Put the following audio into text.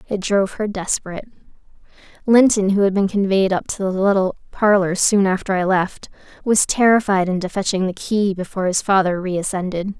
It drove her desperate. Linton, who had been conveyed up to the little parlor soon after I left, was terrified into fetching the key before his father reascended.